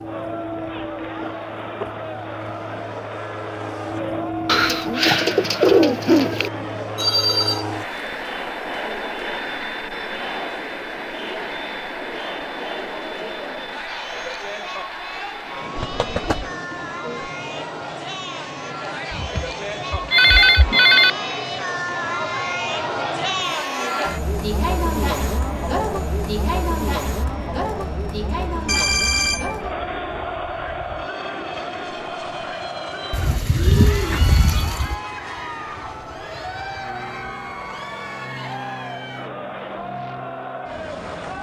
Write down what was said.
(no speech)